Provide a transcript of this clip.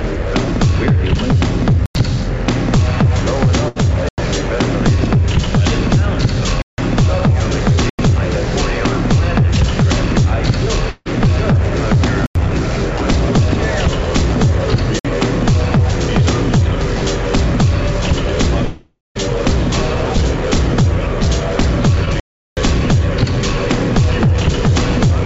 (no speech)